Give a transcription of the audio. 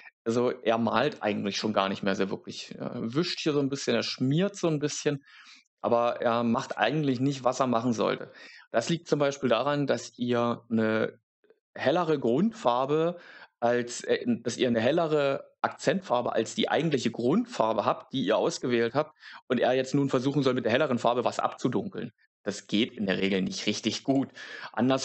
Also er malt eigentlich schon gar nicht mehr sehr wirklich. Er wischt hier so ein bisschen, er schmiert so ein bisschen, aber er macht eigentlich nicht, was er machen sollte. Das liegt zum Beispiel daran, dass ihr eine hellere Grundfarbe dass ihr eine hellere Akzentfarbe als die eigentliche Grundfarbe habt, die ihr ausgewählt habt, und er jetzt nun versuchen soll, mit der helleren Farbe was abzudunkeln. Das geht in der Regel nicht richtig gut. Anders